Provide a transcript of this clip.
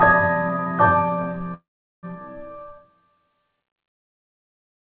(no speech)